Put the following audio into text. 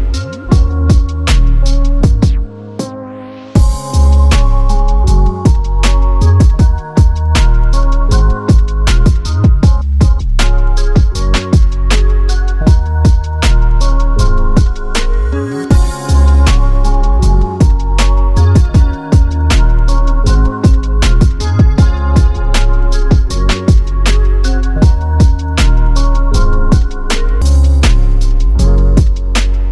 (no speech)